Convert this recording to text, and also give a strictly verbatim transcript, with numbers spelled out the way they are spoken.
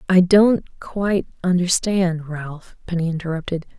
I don't quite understand, Ralph, Penny interrupted.